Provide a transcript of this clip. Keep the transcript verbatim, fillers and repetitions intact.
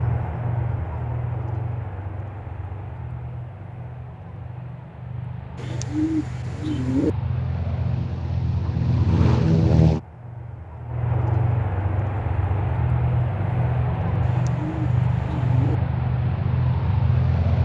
(no speech)